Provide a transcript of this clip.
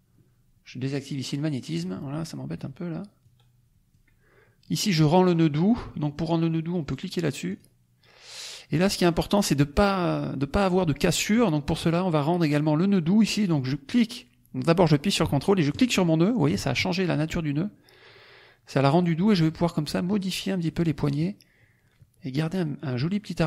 Je désactive ici le magnétisme, voilà, ça m'embête un peu là. Ici je rends le nœud doux, donc pour rendre le nœud doux on peut cliquer là-dessus. Et là ce qui est important c'est de pas avoir de cassure, donc pour cela on va rendre également le nœud doux ici, donc je clique, d'abord je appuie sur CTRL et je clique sur mon nœud, vous voyez ça a changé la nature du nœud. Ça l'a rendu doux et je vais pouvoir comme ça modifier un petit peu les poignées et garder un joli petit